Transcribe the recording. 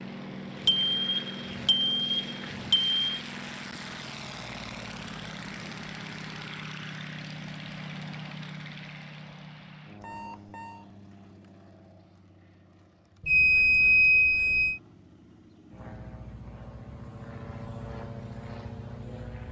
(no speech)